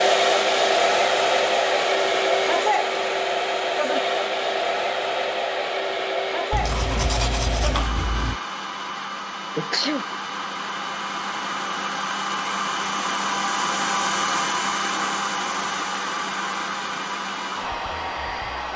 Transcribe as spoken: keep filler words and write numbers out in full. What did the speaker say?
That's it. Doesn't... That's it. Doesn't...